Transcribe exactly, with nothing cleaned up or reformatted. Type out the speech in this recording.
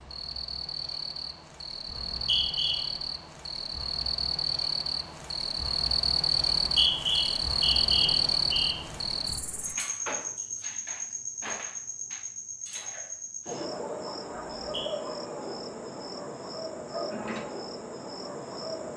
(no speech)